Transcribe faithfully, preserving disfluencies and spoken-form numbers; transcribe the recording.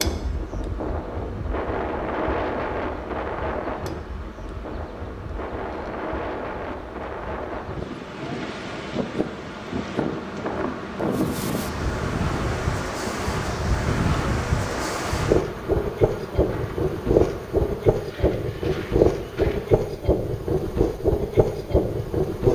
(no speech)